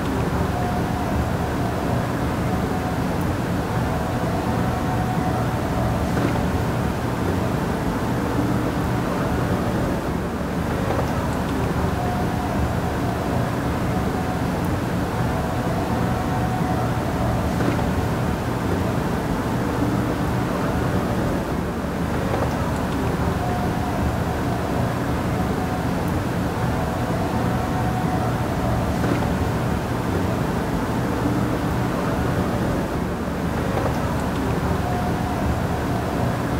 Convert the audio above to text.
(no speech)